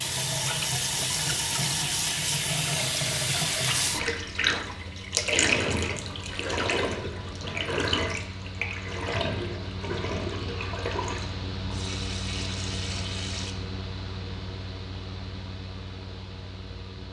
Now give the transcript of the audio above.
(no speech)